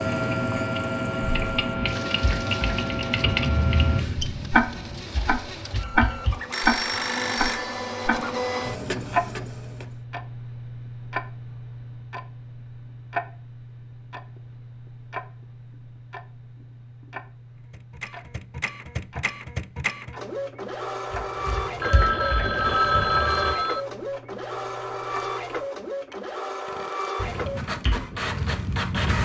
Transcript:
(no speech)